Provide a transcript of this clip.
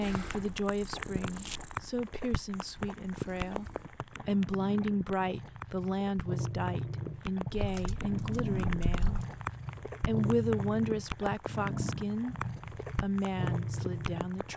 For the joy of spring, so piercing sweet and frail, And blinding bright the land was dight In gay and glittering mail, And with a wondrous black fox skin A man slid down the trail.